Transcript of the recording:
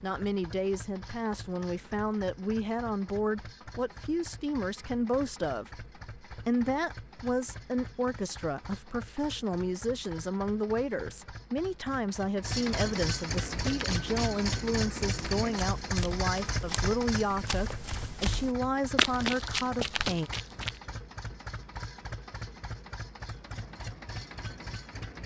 Not many days had passed when we found that we had on board what few steamers can boast of, and that was an orchestra of professional musicians among the waiters. Many times I have seen evidence of the sweet and gentle influences going out from the wife of little Yaka as she lies upon her cot of paint.